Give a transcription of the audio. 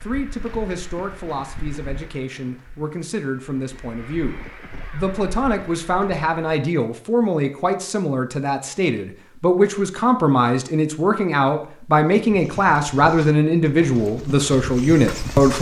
3 typical historic philosophies of education were considered from this point of view. The Platonic was found to have an ideal formally quite similar to that stated, but which was compromised in its working out by making a class rather than an individual the social unit.